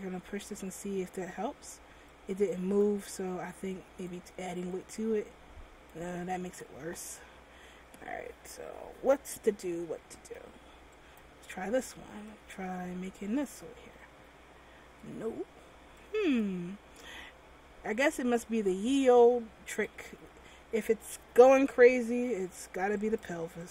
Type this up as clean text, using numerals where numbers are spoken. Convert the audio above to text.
I'm gonna push this and see if that helps. It didn't move, so I think maybe adding weight to it, that makes it worse. Alright, so what to do? Let's try this one. Try making this over here. Nope. I guess it must be the ye old trick. If it's going crazy, it's gotta be the pelvis.